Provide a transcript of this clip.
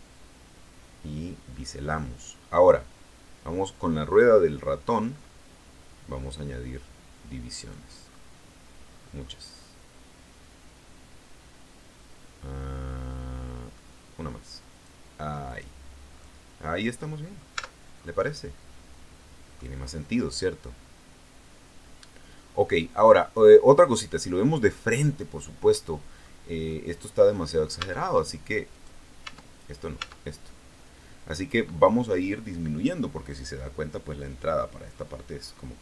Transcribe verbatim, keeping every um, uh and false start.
y biselamos. Ahora, vamos con la rueda del ratón, vamos a añadir divisiones. Muchas. Uh, una más. Ahí. Ahí estamos bien. ¿Le parece? Tiene más sentido, ¿cierto? Ok, ahora, eh, otra cosita. Si lo vemos de frente, por supuesto, eh, esto está demasiado exagerado. Así que, esto no, esto. Así que vamos a ir disminuyendo, porque si se da cuenta, pues la entrada para esta parte es como